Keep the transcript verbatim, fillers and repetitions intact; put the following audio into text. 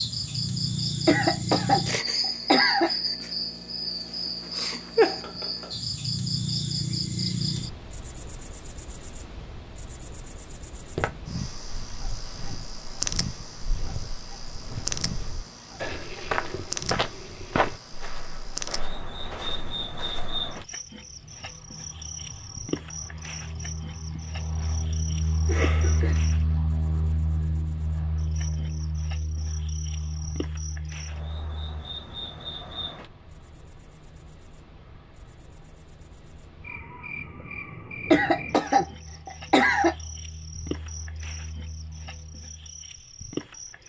(no speech)